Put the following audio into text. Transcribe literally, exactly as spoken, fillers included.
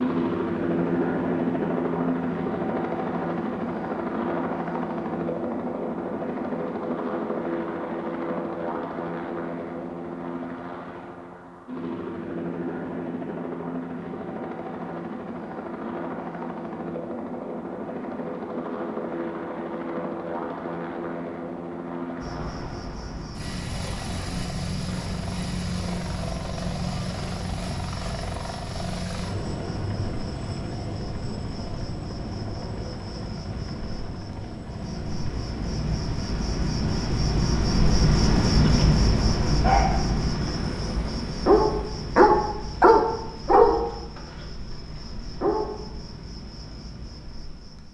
(no speech)